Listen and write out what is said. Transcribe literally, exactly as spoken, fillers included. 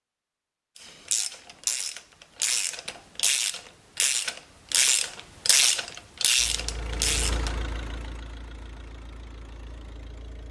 (no speech)